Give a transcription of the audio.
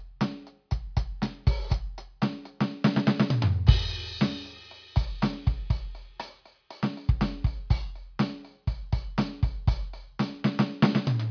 (no speech)